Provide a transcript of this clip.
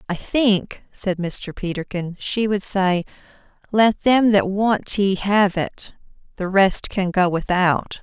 "I think," said Mr. Peterkin, "she would say, 'Let them that want tea have it. The rest can go without.'"